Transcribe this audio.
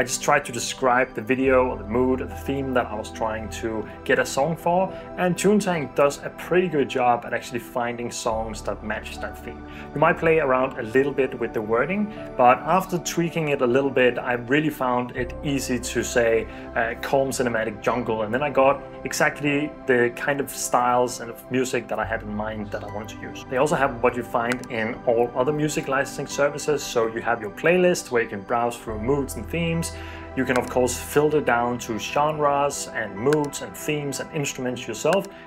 I just tried to describe the video or the mood or the theme that I was trying to get a song for, and Toontank does a pretty good job at actually finding songs that match that theme. You might play around a little bit with the wording, but after tweaking it a little bit, I really found it easy to say calm cinematic jungle, and then I got exactly the kind of styles and music that I had in mind that I wanted to use. They also have what you find in all other music licensing services, so you have your playlist where you can browse through moods and themes. You can of course filter down to genres and moods and themes and instruments yourself.